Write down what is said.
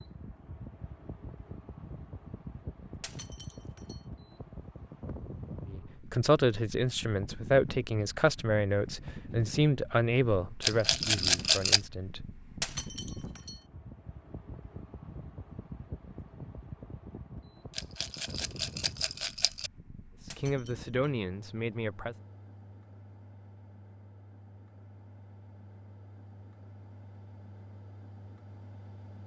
He consulted his instruments without taking his customary notes, and seemed unable to rest easy for an instant. "This king of the Sidonians made me a present.